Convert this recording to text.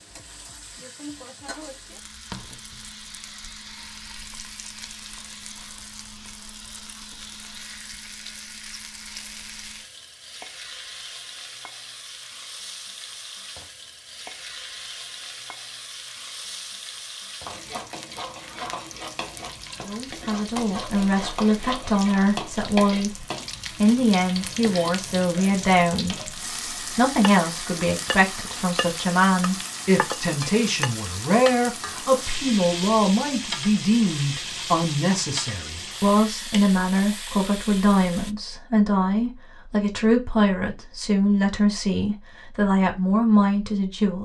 দেখুন কষানো হচ্ছে। Had a restful effect on her, said Wally. In the end, he wore Sylvia down. Nothing else could be expected from such a man. If temptation were rare, a penal law might be deemed unnecessary. Was, in a manner, covered with diamonds, and I, like a true pirate, soon let her see that I had more mind to the jewel